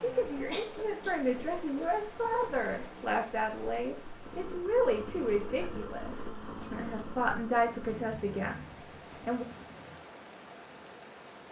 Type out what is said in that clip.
Think of your intimate friend addressing you as father, laughed Adelaide. It's really too ridiculous. I have fought and died to protest against. And